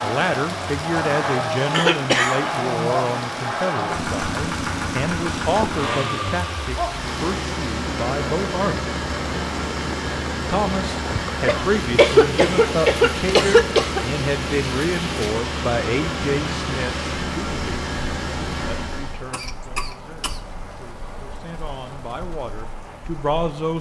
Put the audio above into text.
The latter figured as a general in the late war on the Confederate side, and was author of the tactics first used by both armies. Thomas had previously given up Decatur and had been reinforced by A.J. Smith's division. Let's return to Missouri. Were sent on by water to Brazos